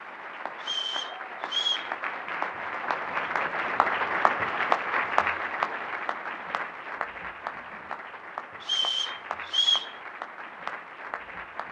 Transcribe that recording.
(no speech)